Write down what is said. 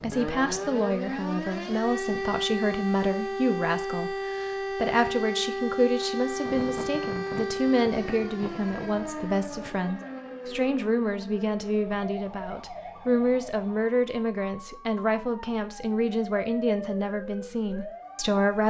As he passed the lawyer, however, Mellicent thought she heard him mutter, "You rascal!" but afterwards she concluded she must have been mistaken, for the two men appeared to become at once the best of friends. Strange rumors began to be bandied about, rumors of murdered immigrants and rifled camps in regions where Indians had never been seen. Stora